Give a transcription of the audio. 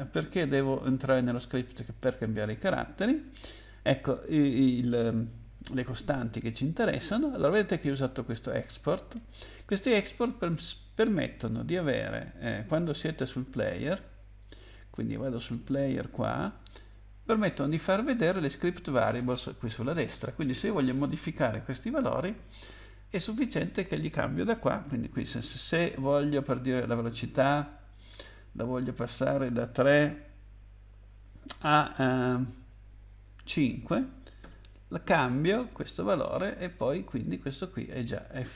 Perché devo entrare nello script per cambiare i caratteri? Ecco le costanti che ci interessano. Allora vedete che ho usato questo export. Questi export permettono di avere, quando siete sul player, quindi vado sul player qua, permettono di far vedere le script variables qui sulla destra. Quindi se io voglio modificare questi valori è sufficiente che li cambio da qua. Quindi qui se voglio, per dire, la velocità la voglio passare da 3 a 5, la cambio questo valore e poi quindi questo qui è già